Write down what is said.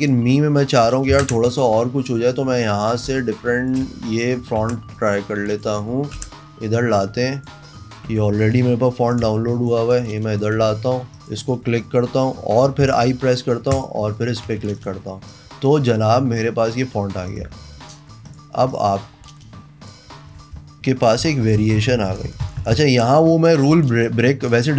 लेकिन में मैं चाह रहा हूँ कि यार थोड़ा सा और कुछ हो जाए, तो मैं यहाँ से डिफरेंट ये फॉन्ट ट्राई कर लेता हूँ। इधर लाते हैं, ये ऑलरेडी मेरे पास फॉन्ट डाउनलोड हुआ हुआ है, ये मैं इधर लाता हूँ, इसको क्लिक करता हूँ और फिर आई प्रेस करता हूँ और फिर इस पर क्लिक करता हूँ, तो जनाब मेरे पास ये फॉन्ट आ गया। अब आपके पास एक वेरिएशन आ गई। अच्छा, यहाँ वो मैं रूल ब्रेक वैसे